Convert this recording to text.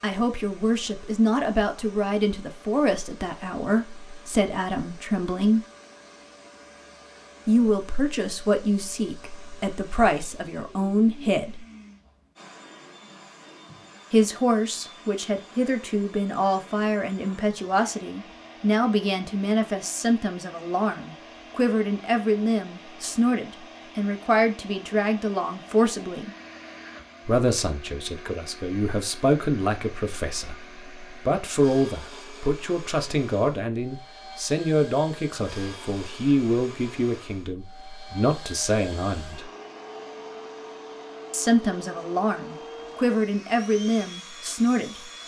"I hope your worship is not about to ride into the forest at that hour," said Adam, trembling. "You will purchase what you seek at the price of your own head." His horse, which had hitherto been all fire and impetuosity, now began to manifest symptoms of alarm, quivered in every limb, snorted, and required to be dragged along forcibly. "Brother Sancho," said Carrasco, "you have spoken like a professor. But for all that, put your trust in God and in Señor Don Quixote, for he will give you a kingdom, not to say an island." Symptoms of alarm, quivered in every limb, snorted,